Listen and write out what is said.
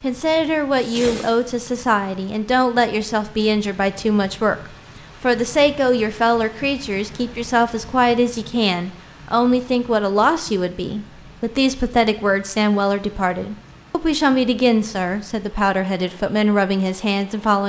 Consider what you owe to society, and don't let yourself be injured by too much work. For the sake of your fellow creatures, keep yourself as quiet as you can. Only think what a loss you would be." With these pathetic words Sam Weller departed. "Hope we shall meet again, sir," said the powder-headed footman, rubbing his hands and following